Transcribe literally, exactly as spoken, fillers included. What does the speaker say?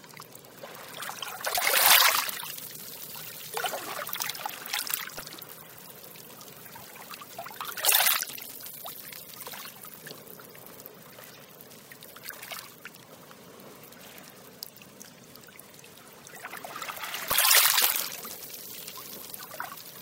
(no speech)